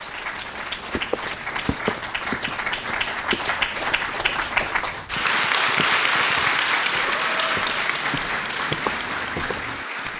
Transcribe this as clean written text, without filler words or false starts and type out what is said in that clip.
(no speech)